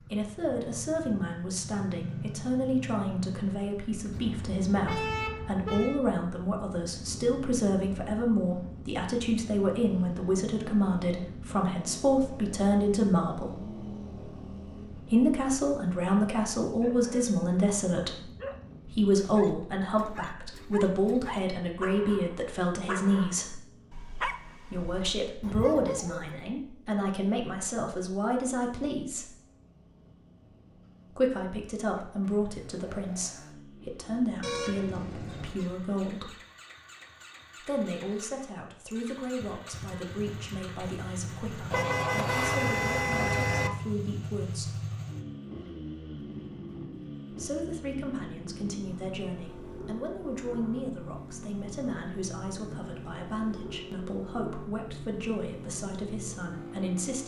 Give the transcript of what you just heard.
In a third, a serving man was standing, eternally trying to convey a piece of beef to his mouth, and all around them were others, still preserving for evermore the attitudes they were in when the wizard had commanded, "From henceforth be turned into marble." In the castle and round the castle all was dismal and desolate. He was old and humpbacked, with a bald head and a grey beard that fell to his knees. "Your worship, Broad is my name, and I can make myself as wide as I please." Quickeye picked it up and brought it to the prince. It turned out to be a lump of pure gold. Then they all set out through the grey rocks by the breach made by the eyes of Quickeye, and passed over great mountains and through deep woods. So the three companions continued their journey, and when they were drawing near the rocks, they met a man whose eyes were covered by a bandage. Noble Hope wept for joy at the sight of his son, and insisted